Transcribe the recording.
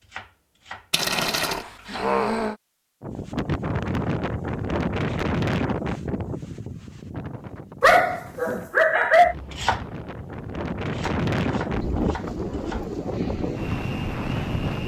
(no speech)